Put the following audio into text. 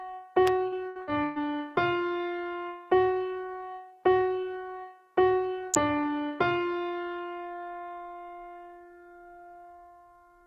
(no speech)